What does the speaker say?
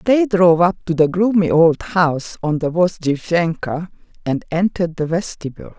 They drove up to the gloomy old house on the Vozdchizhenka and entered the vestibule.